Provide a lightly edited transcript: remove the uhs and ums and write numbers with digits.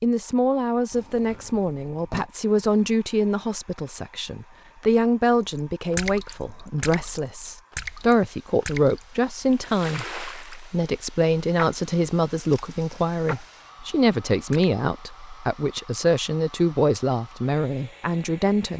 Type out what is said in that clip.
In the small hours of the next morning, while Patsy was on duty in the hospital section, the young Belgian became wakeful and restless. Dorothy caught the rope just in time, Ned explained in answer to his mother's look of inquiry. She never takes me out, at which assertion the two boys laughed merrily. Andrew Denton,